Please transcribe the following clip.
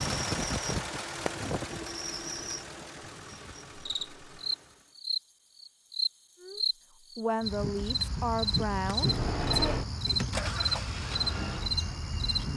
When the leaves are brown,